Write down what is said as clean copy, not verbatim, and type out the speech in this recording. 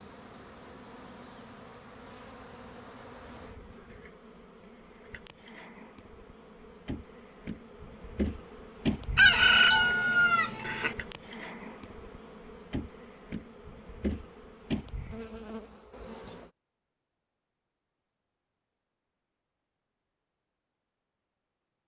(no speech)